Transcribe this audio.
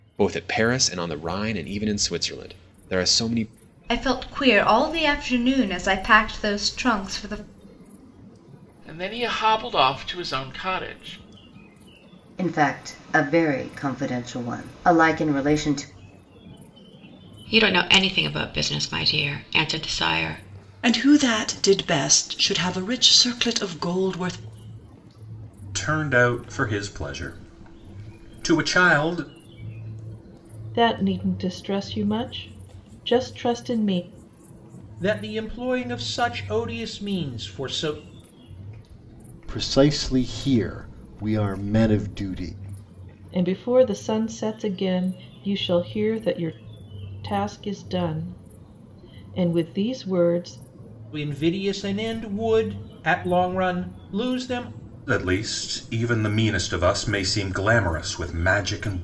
both at Paris and on the Rhine and even in Switzerland. There are so many... I felt queer all the afternoon as I packed those trunks for the... And then he hobbled off to his own cottage. In fact, a very confidential one, alike in relation to... You don't know anything about business, my dear, answered the sire. And who that did best should have a rich circlet of gold worth... Turned out for his pleasure. To a child... That needn't distress you much. Just trust in me. That the employing of such odious means for so... Precisely here we are men of duty. And before the sun sets again, you shall hear that your task is done. And with these words... Invidious an end would, at long run, lose them. At least, even the meanest of us may seem glamorous with magic and